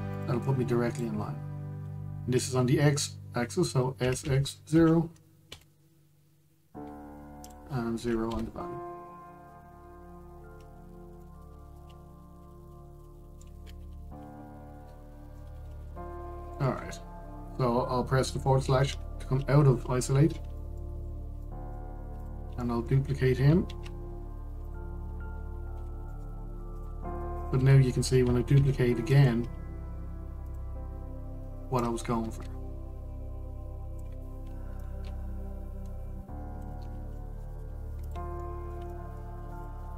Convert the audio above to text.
That'll put me directly in line. And this is on the x-axis, so SX 0 and 0 on the value. Alright, so I'll press the / to come out of isolate, and I'll duplicate him. But now you can see when I duplicate again what I was going for.